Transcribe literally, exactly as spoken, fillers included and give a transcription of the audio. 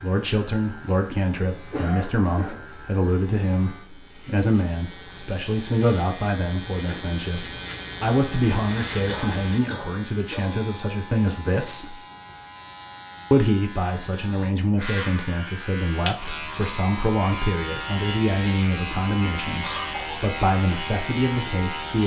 Lord Chiltern, Lord Cantrip, and Mister Monk had alluded to him as a man, specially singled out by them for their friendship. I was to be hung or saved from hanging according to the chances of such a thing as this? Would he, by such an arrangement of circumstances, have been left, for some prolonged period, under the agony of a condemnation, but by the necessity of the case, he